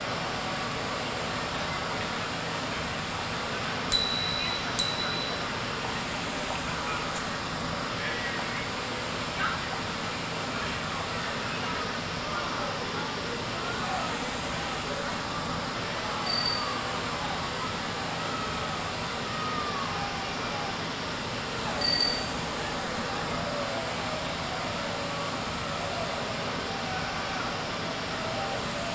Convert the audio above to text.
(no speech)